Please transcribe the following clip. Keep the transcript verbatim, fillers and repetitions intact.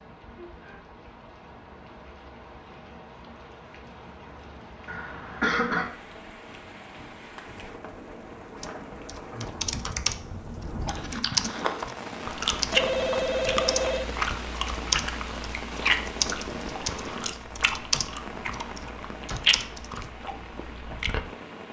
(no speech)